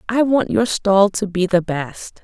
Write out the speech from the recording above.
I want your stall to be the best.